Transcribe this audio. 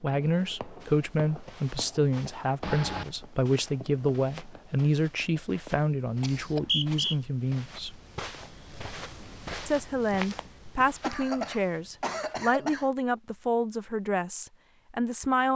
Wagoners, coachmen, and postilions have principles by which they give the way, and these are chiefly founded on mutual ease and convenience. Princess Hélène passed between the chairs, lightly holding up the folds of her dress, and the smile